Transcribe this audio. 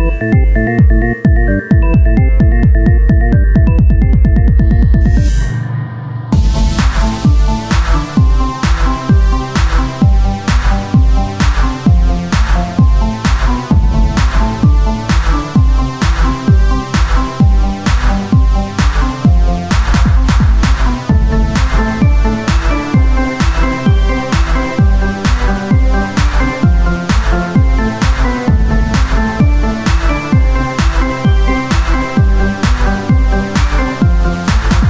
(no speech)